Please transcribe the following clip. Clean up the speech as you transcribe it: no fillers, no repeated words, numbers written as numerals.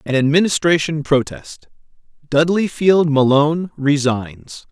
An administration protest. Dudley Field Malone resigns.